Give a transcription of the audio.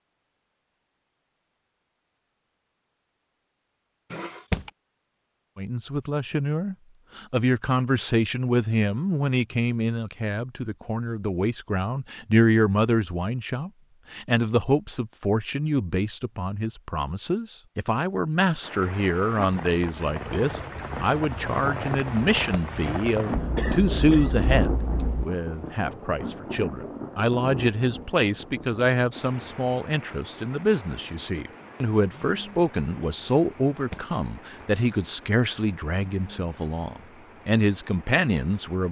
Acquaintance with Lacheneur? Of your conversation with him when he came in a cab to the corner of the waste ground near your mother's wine shop, and of the hopes of fortune you based upon his promises? If I were master here on days like this, I would charge an admission fee of 2 sous a head, with half price for children. I lodge at his place because I have some small interest in the business, you see." Who had first spoken was so overcome that he could scarcely drag himself along, and his companions were